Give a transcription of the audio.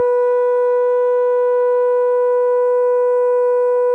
(no speech)